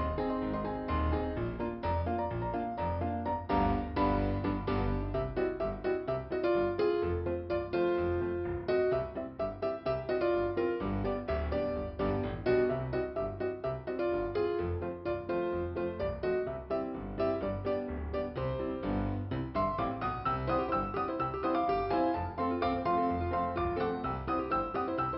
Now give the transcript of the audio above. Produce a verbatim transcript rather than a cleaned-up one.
(no speech)